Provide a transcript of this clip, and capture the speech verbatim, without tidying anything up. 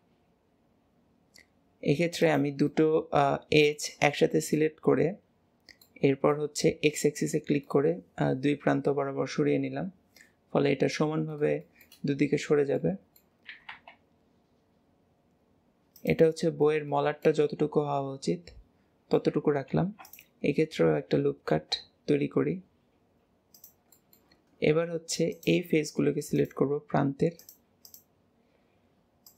এই ক্ষেত্রে আমি দুটো এজ একসাথে সিলেক্ট করে এরপর হচ্ছে এক্স অ্যাক্সিসে ক্লিক করে দুই প্রান্ত বরাবর সরিয়ে নিলাম, ফলে এটা সমানভাবে দুদিকে সরে যাবে। এটা হচ্ছে বইয়ের মলারটা যতটুকু হওয়া উচিত ততটুকু রাখলাম। এক্ষেত্রেও একটা লুপ কাট তৈরি করি। এবার হচ্ছে এই ফেসগুলোকে সিলেক্ট করব প্রান্তের,